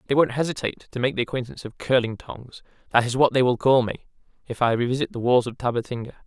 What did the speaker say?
They won't hesitate to make the acquaintance of curling tongs. That is what they will call me if I revisit the walls of Tabatinga.